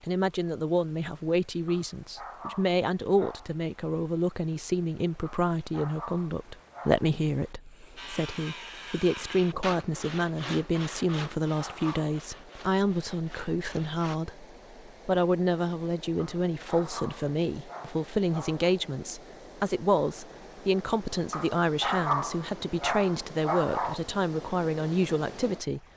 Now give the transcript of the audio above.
and imagine that the one may have weighty reasons, which may and ought to make her overlook any seeming impropriety in her conduct. "Let me hear it," said he, with the extreme quietness of manner he had been assuming for the last few days. "I am but uncouth and hard, but I would never have led you into any falsehood for me." Fulfilling his engagements, as it was, the incompetence of the Irish hounds, who had to be trained to their work at a time requiring unusual activity,